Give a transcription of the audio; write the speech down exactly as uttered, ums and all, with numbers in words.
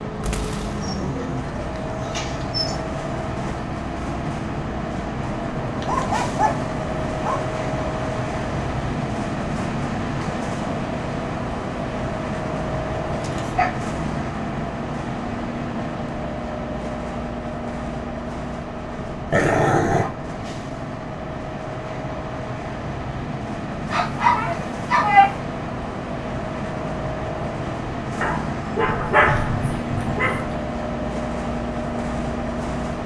(no speech)